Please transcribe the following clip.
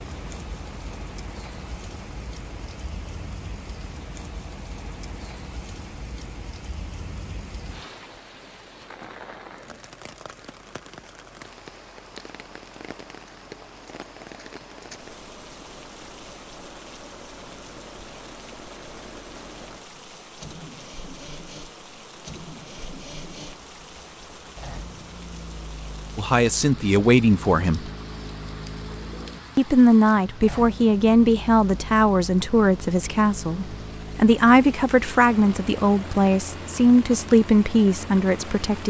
Hyacinthia waiting for him. Deep in the night, before he again beheld the towers and turrets of his castle, and the ivy-covered fragments of the old place seemed to sleep in peace under its protecting